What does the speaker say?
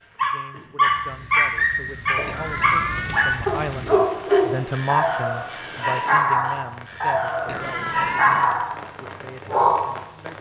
James would have done better to withhold all assistance from the islanders than to mock them by sending them instead of the which they had